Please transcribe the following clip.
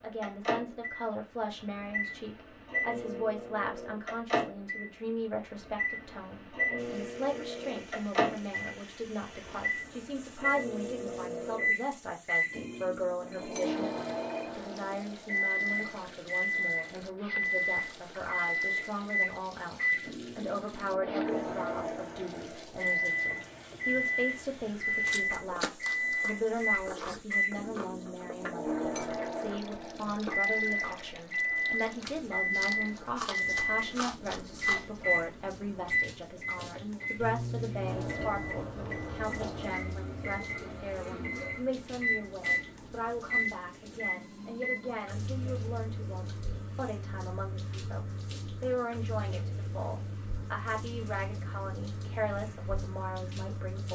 Again the sensitive color flushed Marian's cheek as his voice lapsed unconsciously into a dreamy retrospective tone, and a slight restraint came over her manner which did not depart. She seemed surprisingly dignified and self-possessed, I fancied, for a girl in her position. The desire to see Magdalen Crawford once more and to look into the depths of her eyes was stronger than all else, and overpowered every throb of duty and resistance. He was face to face with the truth at last, the bitter knowledge that he had never loved Marian like this, save with fond brotherly affection, and that he did love Magdalen Crawford with a passion that threatened to sweep before it every vestige of his honor. The breast of the bay sparkled with its countless gems like the breast of a fair woman. "You may send me away, but I will come back again and yet again until you have learned to love me." Holiday time among the sea folk. They were enjoying it to the full. A happy, ragged colony, careless of what the morrows might bring forth.